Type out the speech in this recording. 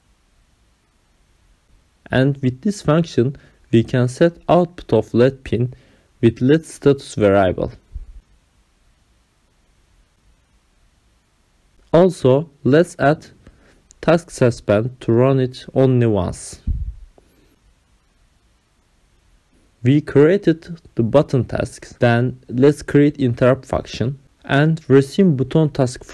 And with this function, we can set output of LED pin with LED status variable. Also, let's add task suspend to run it only once. We created the button tasks, then let's create interrupt function and resume button task